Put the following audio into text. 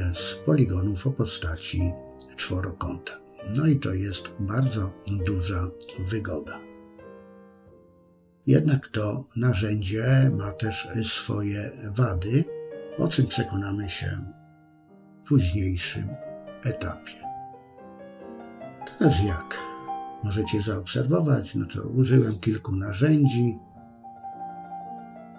z poligonów o postaci czworokąta. No i to jest bardzo duża wygoda. Jednak to narzędzie ma też swoje wady, o czym przekonamy się w późniejszym etapie. Teraz jak możecie zaobserwować, to użyłem kilku narzędzi.